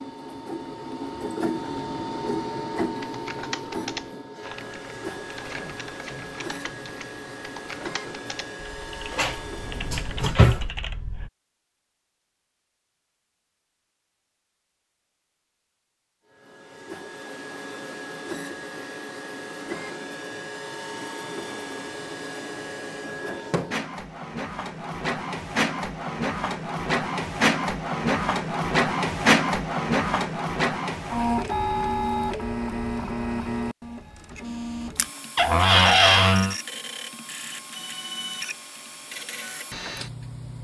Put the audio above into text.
(no speech)